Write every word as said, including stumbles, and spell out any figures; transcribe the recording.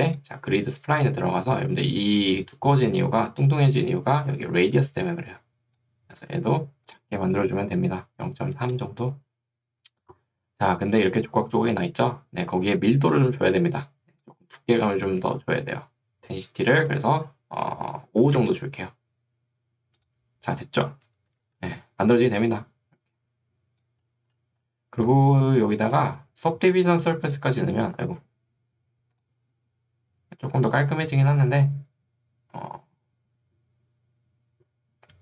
자, 그리드 스플라인에 들어가서 여러분들 이 두꺼워진 이유가, 뚱뚱해진 이유가 여기 레디어스 때문에 그래요. 그래서 얘도 작게 만들어주면 됩니다. 영 점 삼 정도. 자, 근데 이렇게 조각조각이 나 있죠? 네, 거기에 밀도를 좀 줘야 됩니다. 두께감을 좀 더 줘야 돼요. 덴시티를 그래서 어, 오 정도 줄게요. 자, 됐죠? 네, 만들어지게 됩니다. 그리고 여기다가 subdivision surface까지 넣으면, 아이고, 조금 더 깔끔해지긴 하는데, 어,